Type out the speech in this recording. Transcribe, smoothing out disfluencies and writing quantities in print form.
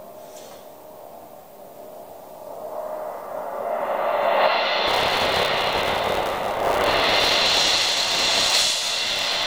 (no speech)